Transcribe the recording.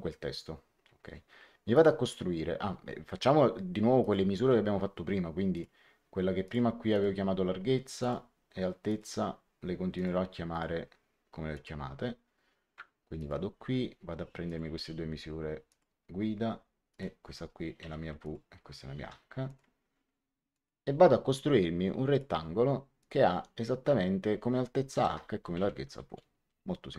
quel testo. Ok, mi vado a costruire. Facciamo di nuovo quelle misure che abbiamo fatto prima, quindi quella che prima qui avevo chiamato larghezza e altezza le continuerò a chiamare come le ho chiamate. Quindi vado qui, vado a prendermi queste due misure guida, e questa qui è la mia V e questa è la mia H, e vado a costruirmi un rettangolo che ha esattamente come altezza H e come larghezza V. Molto semplice.